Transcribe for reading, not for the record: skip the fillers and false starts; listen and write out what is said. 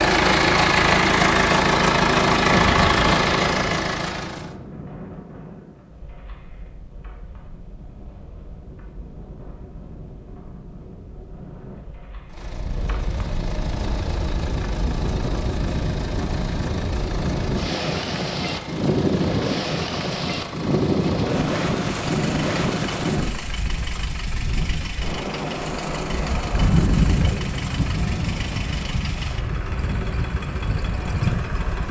(no speech)